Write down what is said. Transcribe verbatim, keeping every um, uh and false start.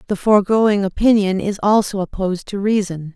The foregoing opinion is also opposed to reason.